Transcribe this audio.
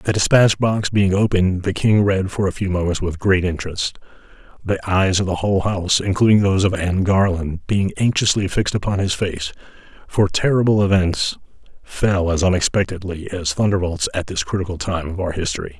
The dispatch box being opened, the king read for a few moments with great interest, the eyes of the whole house, including those of Anne Garland, being anxiously fixed upon his face, for terrible events fell as unexpectedly as thunderbolts at this critical time of our history.